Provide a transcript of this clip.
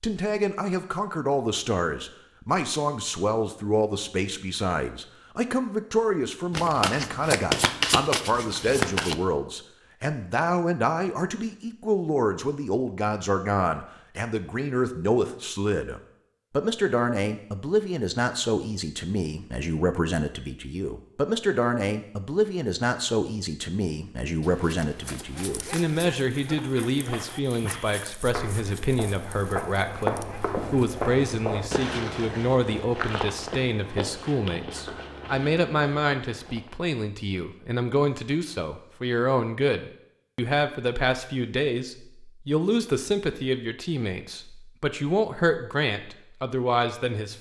Tintaggon, I have conquered all the stars. My song swells through all the space besides. I come victorious from Mon and Kanagas on the farthest edge of the worlds. And thou and I are to be equal lords when the old gods are gone, and the green earth knoweth Slid. But Mr. Darnay, oblivion is not so easy to me as you represent it to be to you. In a measure, he did relieve his feelings by expressing his opinion of Herbert Ratcliffe, who was brazenly seeking to ignore the open disdain of his schoolmates. I made up my mind to speak plainly to you, and I'm going to do so, for your own good. You have for the past few days. You'll lose the sympathy of your teammates, but you won't hurt Grant, otherwise than his